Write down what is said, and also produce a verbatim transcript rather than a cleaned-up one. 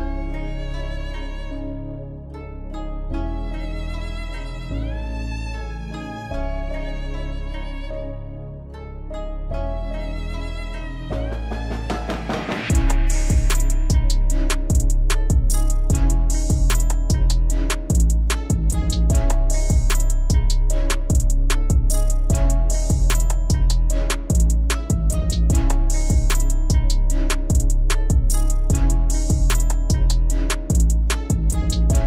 (no speech)